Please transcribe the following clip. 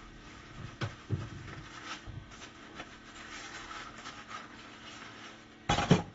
(no speech)